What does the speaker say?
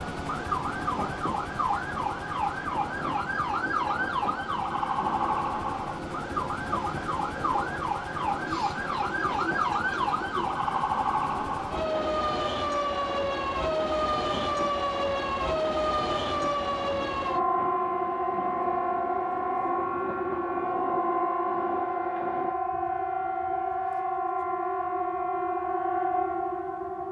(no speech)